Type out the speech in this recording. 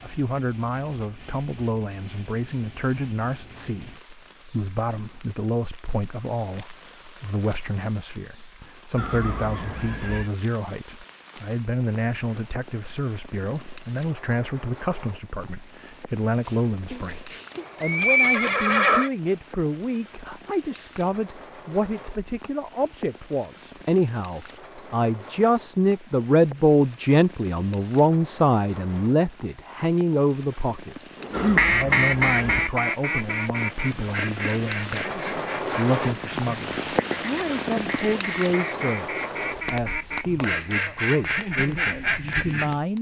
a few hundred miles of tumbled lowlands embracing the turgid Nares Sea, whose bottom is the lowest point of all of the Western Hemisphere, some 30,000 feet below the zero height. I had been in the National Detective Service Bureau, and then was transferred to the Customs Department, Atlantic Lowlands Branch. And when I had been doing it for a week, I discovered what its particular object was. Anyhow, I just nicked the red ball gently on the wrong side and left it hanging over the pocket. I had no mind to pry openly among the people of these lowland depths, looking for smugglers. Why then hold the gray straw? Asked Celia with great interest. Do you mind